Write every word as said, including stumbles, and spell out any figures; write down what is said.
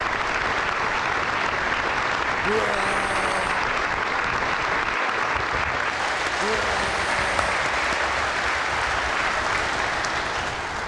(no speech)